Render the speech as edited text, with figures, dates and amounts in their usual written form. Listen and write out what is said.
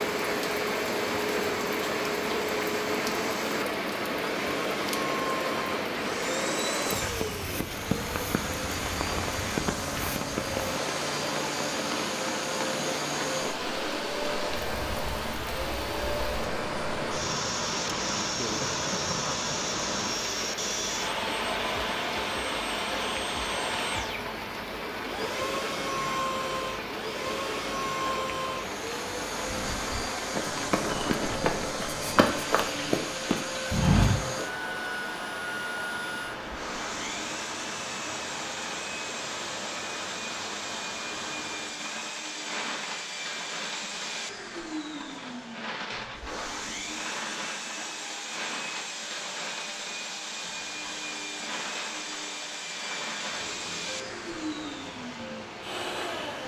(no speech)